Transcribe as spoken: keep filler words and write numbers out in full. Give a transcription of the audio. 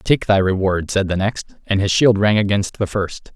"Take thy reward," said the next, and his shield rang against the first.